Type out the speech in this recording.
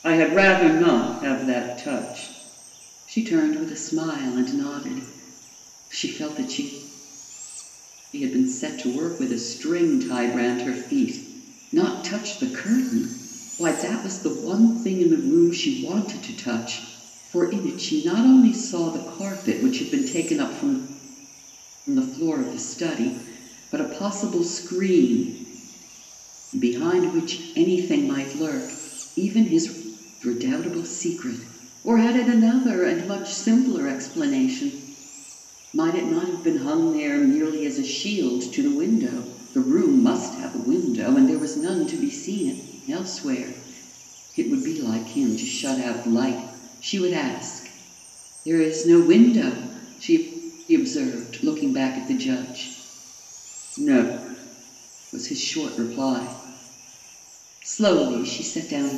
I had rather not have that touched. She turned with a smile and nodded. She felt that she had been set to work with a string tied round her feet. Not touch the curtain? Why, that was the one thing in the room she wanted to touch. For in it she not only saw the carpet which had been taken up from the floor of the study, but a possible screen behind which anything might lurk, even his redoubtable secret. Or had it another and much simpler explanation? Might it not have been hung there merely as a shield to the window? The room must have a window, and there was none to be seen elsewhere. It would be like him to shut out light. She would ask. There is no window, she observed, looking back at the judge. No, was his short reply. Slowly she set down